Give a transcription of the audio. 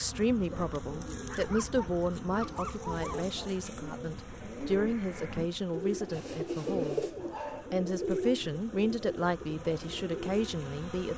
extremely probable that Mr. Vaughan might occupy Bashley's apartment during his occasional residence at the Hall, and his profession rendered it likely that he should occasionally be